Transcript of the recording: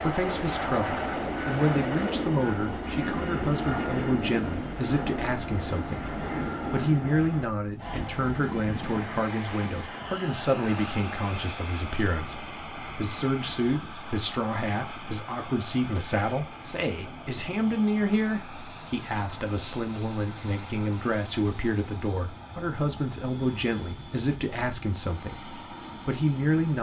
Her face was troubled, and when they reached the motor, she caught her husband's elbow gently, as if to ask him something. But he merely nodded and turned her glance toward Cargan's window. Cargan suddenly became conscious of his appearance. His serge suit, his straw hat, his awkward seat in the saddle. "Say, is Hamden near here?" he asked of a slim woman in a gingham dress who appeared at the door. Caught her husband's elbow gently, as if to ask him something. But he merely nodded.